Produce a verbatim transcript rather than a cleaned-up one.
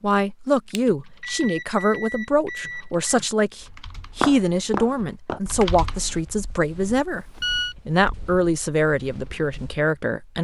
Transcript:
Why, look you, she may cover it with a brooch, or such like heathenish adornment, and so walk the streets as brave as ever. In that early severity of the Puritan character, an